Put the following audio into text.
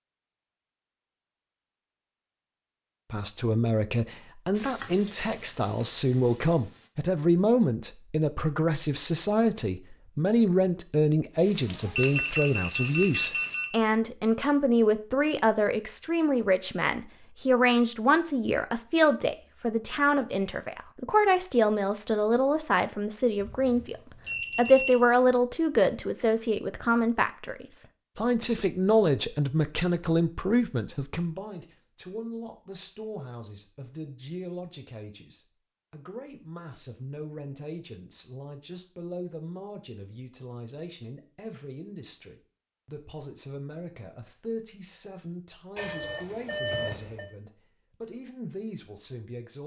Passed to America, and that in textiles soon will come. At every moment, in a progressive society, many rent-earning agents are being thrown out of use. And, in company with 3 other extremely rich men, he arranged once a year a field day for the town of Intervale. The Cordyce steel mills stood a little aside from the city of Greenfield, as if they were a little too good to associate with common factories. Scientific knowledge and mechanical improvement have combined to unlock the storehouses of the geologic ages. A great mass of no-rent agents lie just below the margin of utilisation in every industry. Deposits of America are 37 times as great as those of England, but even these will soon be exhausted.